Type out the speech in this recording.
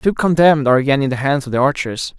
to condemned are again in the hands of the archers.